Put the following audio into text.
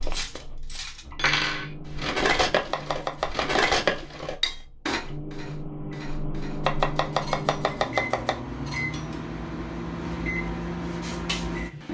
(no speech)